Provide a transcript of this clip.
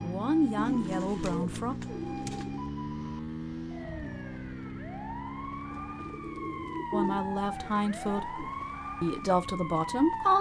One young yellow-brown frog. On my left hind foot, he delved to the bottom.